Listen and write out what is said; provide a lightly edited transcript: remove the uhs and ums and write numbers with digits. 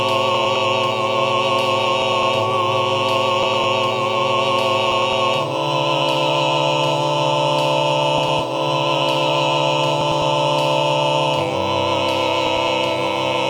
(no speech)